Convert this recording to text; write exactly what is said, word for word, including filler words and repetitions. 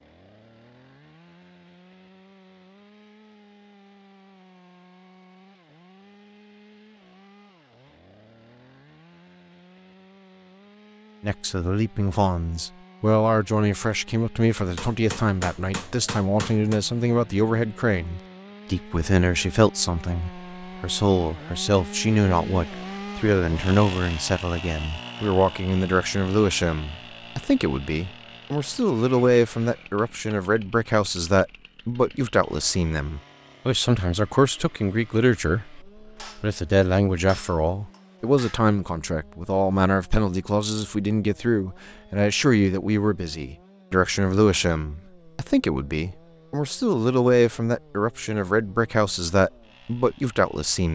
Next to the Leaping Fawns. Well, our Johnny Fresh came up to me for the twentieth time that night, this time wanting to know something about the overhead crane. Deep within her she felt something. Her soul, herself, she knew not what. Three of them turned over and settled again. We were walking in the direction of Lewisham, I think it would be, and we're still a little way from that eruption of red brick houses that... but you've doubtless seen them. Which sometimes our course took in Greek literature. But it's a dead language after all. It was a time contract, with all manner of penalty clauses if we didn't get through, and I assure you that we were busy. Direction of Lewisham, I think it would be, and we're still a little way from that eruption of red brick houses that... but you've doubtless seen